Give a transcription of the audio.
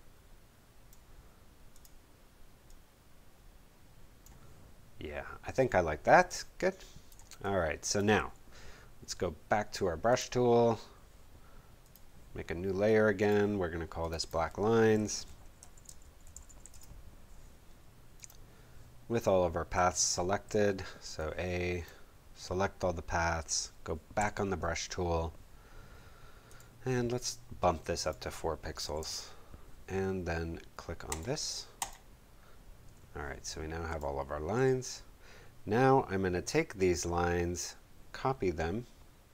Yeah, I think I like that. Good. All right, so now let's go back to our brush tool, make a new layer again. We're going to call this black lines with all of our paths selected. So A, select all the paths, go back on the brush tool, and let's bump this up to 4 pixels, and then click on this. All right, so we now have all of our lines. Now I'm going to take these lines, copy them,